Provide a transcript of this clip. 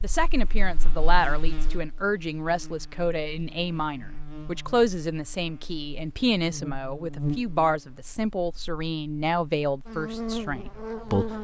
The second appearance of the latter leads to an urging, restless coda in A minor, which closes in the same key and pianissimo with a few bars of the simple, serene, now veiled first strain.